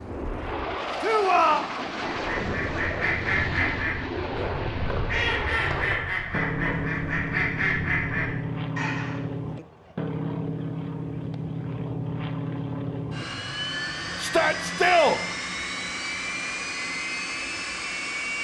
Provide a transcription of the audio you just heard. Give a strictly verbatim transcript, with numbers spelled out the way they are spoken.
Stand still!